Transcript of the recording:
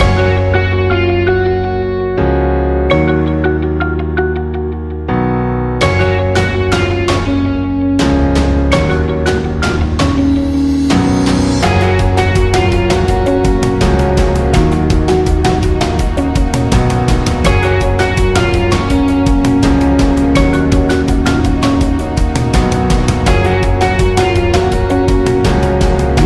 (no speech)